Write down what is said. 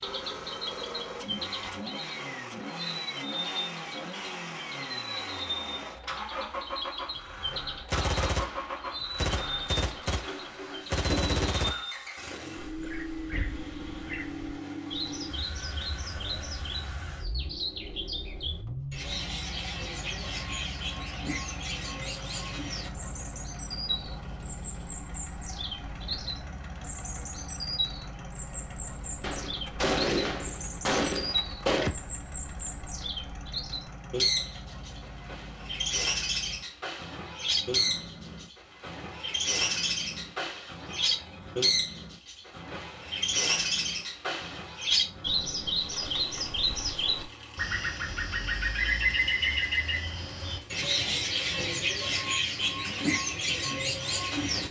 (no speech)